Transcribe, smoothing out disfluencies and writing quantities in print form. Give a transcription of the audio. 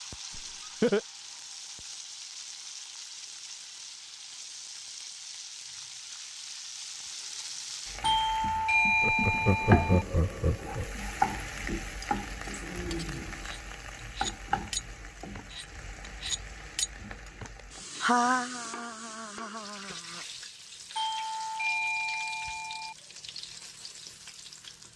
(no speech)